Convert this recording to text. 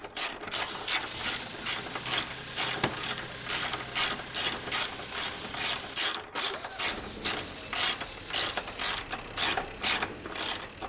(no speech)